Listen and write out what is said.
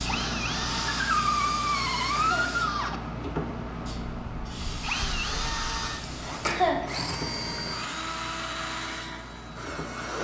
(no speech)